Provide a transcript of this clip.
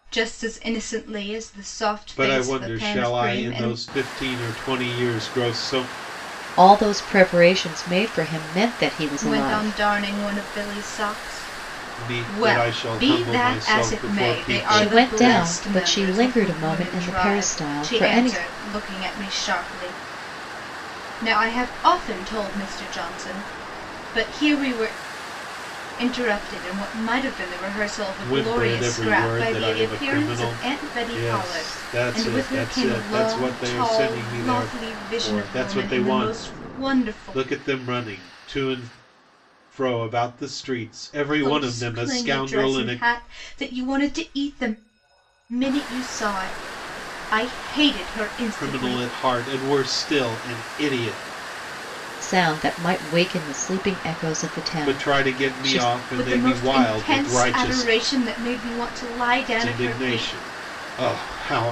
just as innocently as the soft face of a pan of cream. But I wonder, shall I in those 15 or 20 years grow so... All those preparations made for him meant that he was alive. Went on darning one of Billy's socks. Well, be that as it may, they are She went down, but she lingered a moment in the peristyle for any... looking at me sharply. Now, I have often told Mr. Johnson, but here we were interrupted in what might have been the rehearsal of a glorious scrap by the appearance of Aunt Betty Pollard, and with her came a long, tall, lovely vision of woman in the most wonderful... Look at them running, to and fro about the streets, every one of them a scoundrel in a hat that you wanted to eat them minute you saw it. I hated her instantly. Criminal at heart, and worse still, an idiot. Sound that might waken the sleeping echoes of the town. But try to get me off, and they'd be wild with righteous adoration that made me want to lie down at her feet. Oh, how